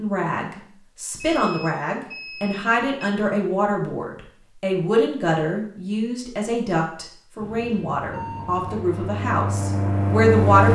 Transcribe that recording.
rag. Spit on the rag and hide it under a water board, a wooden gutter used as a duct for rainwater off the roof of a house, where the water